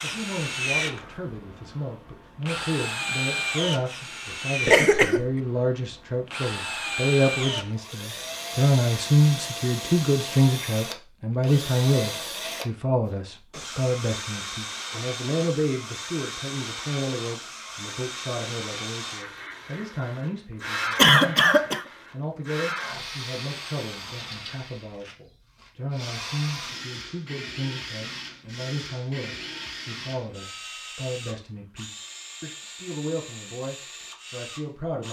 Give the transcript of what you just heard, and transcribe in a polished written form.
If you notice, the water is turbid with the smoke, but not clear. But sure enough, the 5 or 6 very largest trout floated, belly upwards in this case. Bill and I soon secured 2 good strings of trout, and by this time Willie, who followed us, thought it best to make peace. And as the man obeyed, the steward tightened the twine on the rope, and the boat shot ahead like a racer. By this time, our newspapers and altogether, we had much trouble in getting half a bottle full. John and I soon secured 2 good strings of trout, and by this time Willie, who followed us, thought it best to make peace. Steal the whale from you, boy, for I feel proud of my